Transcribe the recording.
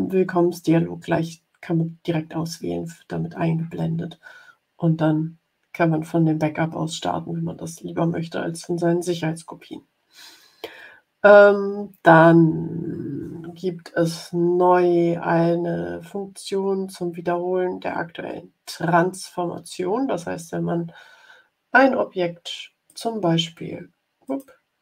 Willkommensdialog gleich kann man direkt auswählen, damit eingeblendet. Und dann kann man von dem Backup aus starten, wenn man das lieber möchte, als von seinen Sicherheitskopien. Dann gibt es neu eine Funktion zum Wiederholen der aktuellen Transformation. Das heißt, wenn man ein Objekt zum Beispiel